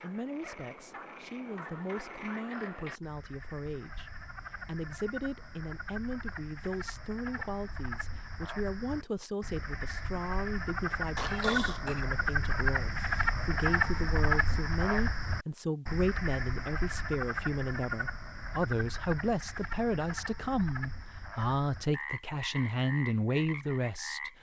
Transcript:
In many respects she was the most commanding personality of her age, and exhibited in an eminent degree those sterling qualities which we are wont to associate with the strong, dignified, courageous women of ancient Rome, who gave to the world so many and so great men in every sphere of human endeavor. Others, how blessed the paradise to come! Ah, take the cash in hand and waive the rest.